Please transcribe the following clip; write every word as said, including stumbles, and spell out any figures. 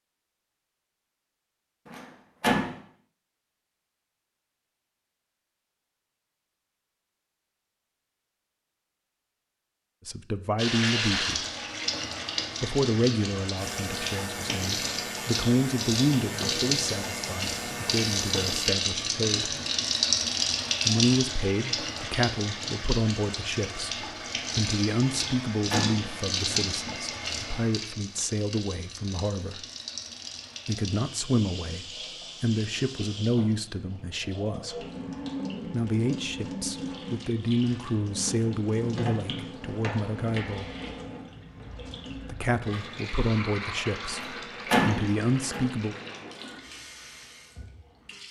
Of dividing the beaches. Before the regular allotment of shares was made, the claims of the wounded were fully satisfied according to their established code. The money was paid, the cattle were put on board the ships, and to the unspeakable relief of the citizens, the pirate fleet sailed away from the harbor. They could not swim away, and their ship was of no use to them as she was. Now the eight ships, with their demon crews, sailed away over the lake toward Maracaibo. The cattle were put on board the ships, and to the unspeakable